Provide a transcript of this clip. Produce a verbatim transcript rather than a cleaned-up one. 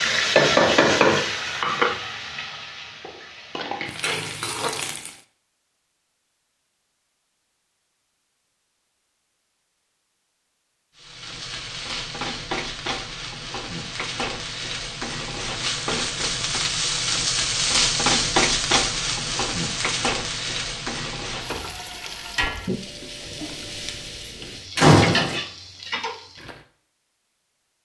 (no speech)